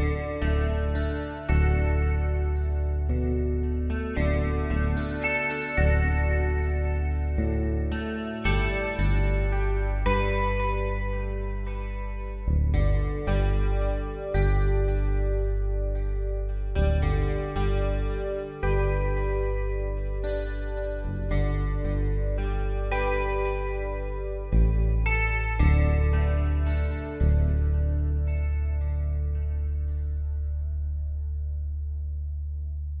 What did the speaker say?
(no speech)